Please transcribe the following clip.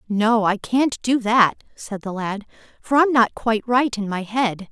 "No, I can't do that," said the lad, "for I'm not quite right in my head.